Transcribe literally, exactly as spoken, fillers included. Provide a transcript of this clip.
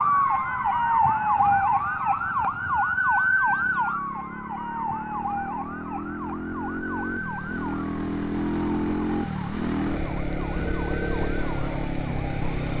(no speech)